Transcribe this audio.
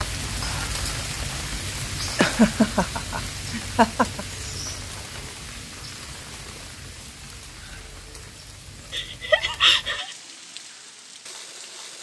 (no speech)